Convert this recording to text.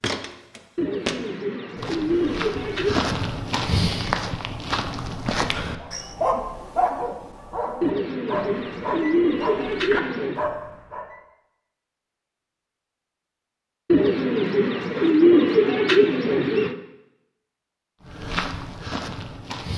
(no speech)